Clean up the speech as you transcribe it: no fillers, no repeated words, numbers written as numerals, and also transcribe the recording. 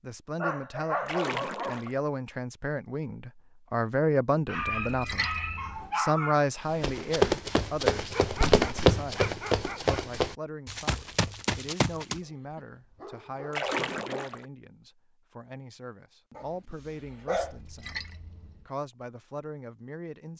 The splendid metallic blue and the yellow and transparent winged are very abundant on the Napo. Some rise high in the air, others, on its sides, look like fluttering flowers. It is no easy matter to hire or cajole the Indians for any service. All-pervading rustling sound, caused by the fluttering of myriad insects,